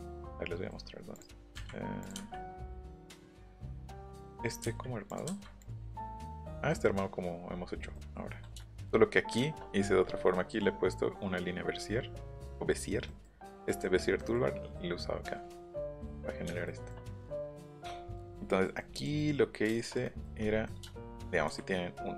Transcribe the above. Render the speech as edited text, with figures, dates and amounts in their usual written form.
Ahí les voy a mostrar dónde está. Como armado. Este armado como hemos hecho ahora. Solo que aquí hice de otra forma. Aquí le he puesto una línea Bezier o Bezier. Bezier toolbar y lo he usado acá para generar esto. Entonces aquí lo que hice era, digamos, si tienen un